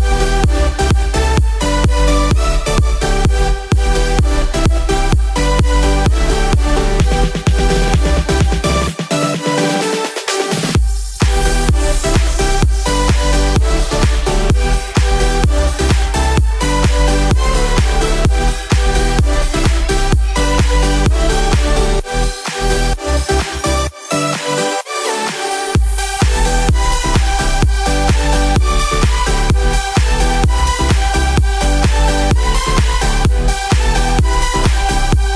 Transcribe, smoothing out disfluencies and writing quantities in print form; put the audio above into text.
(no speech)